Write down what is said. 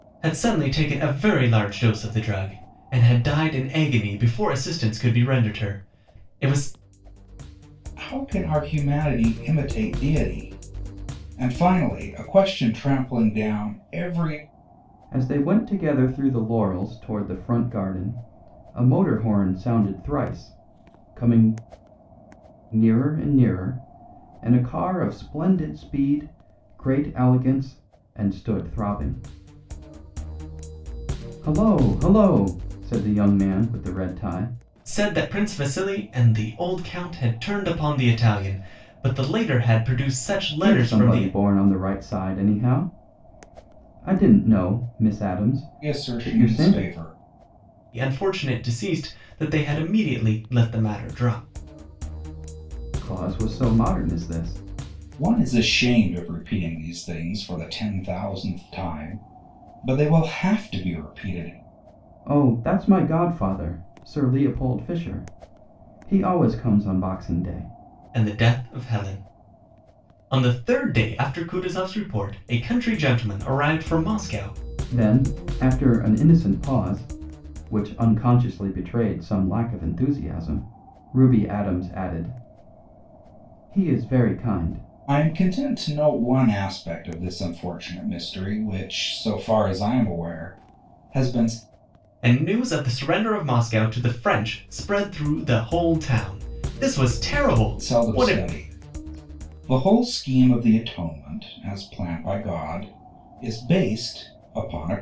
had suddenly taken a very large dose of the drug, and had died in agony before assistance could be rendered her. It was... How can our humanity imitate deity? And finally, a question trampling down every... As they went together through the laurels toward the front garden, a motor horn sounded thrice, coming nearer and nearer, and a car of splendid speed, great elegance, and stood throbbing. "Hello, hello," said the young man with the red tie. Said that Prince Vasily and the old Count had turned upon the Italian, but the later had produced such letters from the... Somebody born on the right side, anyhow. I didn't know, Miss Adams. Yes, sir, in his favor. The unfortunate deceased that they had immediately let the matter drop. Claus was so modern as this. One is ashamed of repeating these things for the 10,000th time, but they will have to be repeated. Oh, that's my godfather, Sir Leopold Fisher. He always comes on Boxing Day. And the death of Helen. On the third day after Kutuzov's report, a country gentleman arrived from Moscow. Then, after an innocent pause, which unconsciously betrayed some lack of enthusiasm, Ruby Adams added, "He is very kind." I am content to note one aspect of this unfortunate mystery, which, so far as I am aware, has been... And news of the surrender of Moscow to the French spread through the whole town. This was terrible! Seldom studied. The whole scheme of the atonement, as planned by God, is based upon a